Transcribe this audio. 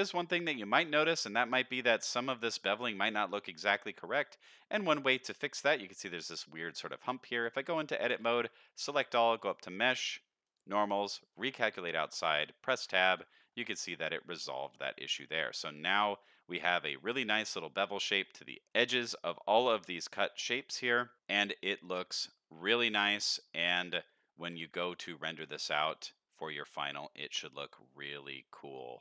There's one thing that you might notice, and that might be that some of this beveling might not look exactly correct. And one way to fix that, you can see there's this weird sort of hump here. If I go into edit mode, select all, go up to mesh, normals, recalculate outside, press tab, you can see that it resolved that issue there. So now we have a really nice little bevel shape to the edges of all of these cut shapes here, and it looks really nice. And when you go to render this out for your final, it should look really cool.